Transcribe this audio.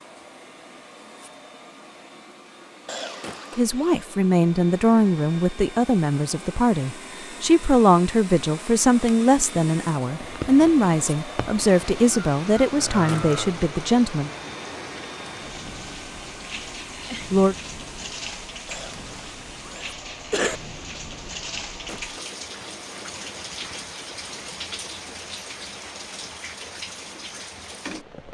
His wife remained in the drawing room with the other members of the party. She prolonged her vigil for something less than an hour, and then rising, observed to Isabel that it was time they should bid the gentlemen. Lord